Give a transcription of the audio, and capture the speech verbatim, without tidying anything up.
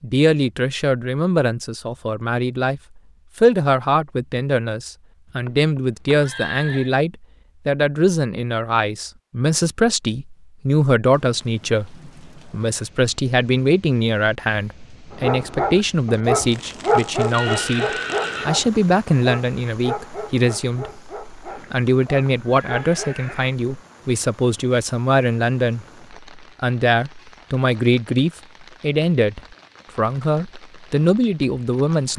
dearly treasured remembrances of her married life, filled her heart with tenderness, and dimmed with tears the angry light that had risen in her eyes. Missus Presty knew her daughter's nature. Missus Presty had been waiting near at hand, in expectation of the message which she now received. "I shall be back in London in a week," he resumed, "and you will tell me at what address I can find you. We supposed you were somewhere in London." And there, to my great grief, it ended. Wrung her, the nobility of the woman's